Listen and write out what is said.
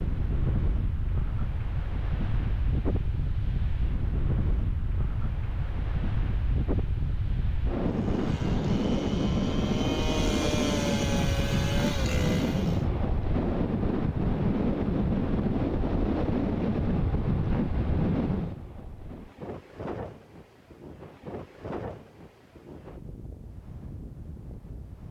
(no speech)